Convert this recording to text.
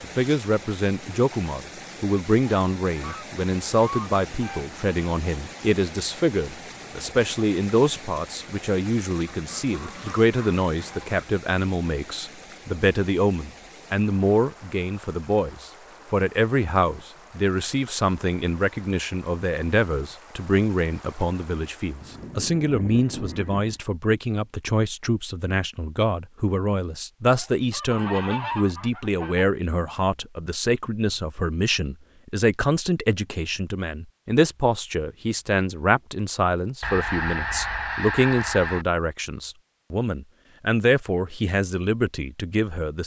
Figures represent Jokumar, who will bring down rain when insulted by people treading on him. It is disfigured, especially in those parts which are usually concealed. The greater the noise the captive animal makes, the better the omen, and the more gain for the boys. For at every house they receive something in recognition of their endeavors to bring rain upon the village fields. A singular means was devised for breaking up the choice troops of the National Guard, who were royalists. Thus the Eastern woman, who is deeply aware in her heart of the sacredness of her mission, is a constant education to man. In this posture he stands wrapped in silence for a few minutes, looking in several directions. Woman, and therefore he has the liberty to give her the